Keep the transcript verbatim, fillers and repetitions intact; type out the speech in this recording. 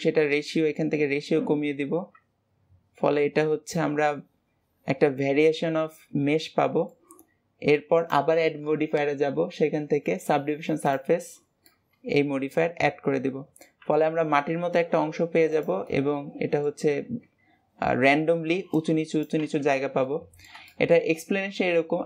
সেটা রেশিও এখান থেকে রেশিও কমিয়ে দিব, ফলে এটা হচ্ছে আমরা একটা ভ্যারিয়েশন অফ মেশ পাবো। এরপর আবার অ্যাড মডিফায়ারে যাব, সেখান থেকে সাবডিভিশন সারফেস এই মডিফায়ার অ্যাড করে দেব, ফলে আমরা মাটির মতো একটা অংশ পেয়ে যাব এবং এটা হচ্ছে র্যান্ডমলি উঁচু নিচু উঁচু নিচু জায়গা পাবো। এটা এক্সপ্লেনেশন এরকম,